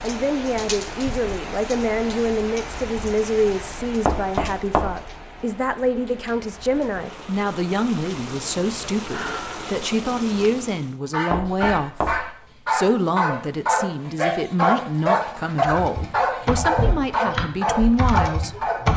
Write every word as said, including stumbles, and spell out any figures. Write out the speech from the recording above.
And then he added eagerly, like a man who in the midst of his misery is seized by a happy thought, "Is that lady the Countess Gemini?" Now the young lady was so stupid that she thought a year's end was a long way off, so long that it seemed as if it might not come at all, or something might happen between whiles.